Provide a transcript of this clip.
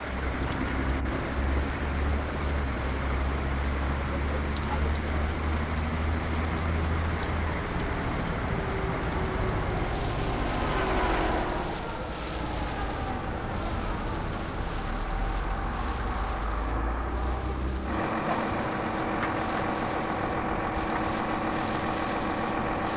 (no speech)